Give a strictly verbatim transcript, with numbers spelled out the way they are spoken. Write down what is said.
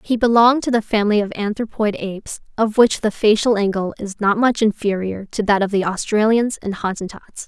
He belonged to the family of anthropoid apes, of which the facial angle is not much inferior to that of the Australians and Hottentots.